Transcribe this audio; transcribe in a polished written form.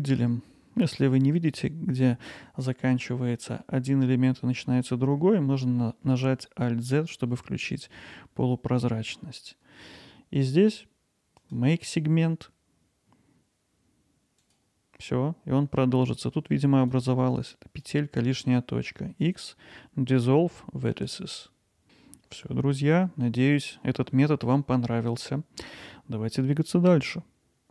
выделим. Если вы не видите, где заканчивается один элемент и начинается другой, можно нажать Alt-Z, чтобы включить полупрозрачность. И здесь Make сегмент. Все, и он продолжится. Тут, видимо, образовалась петелька, лишняя точка. X Dissolve Vertices. Все, друзья, надеюсь, этот метод вам понравился. Давайте двигаться дальше.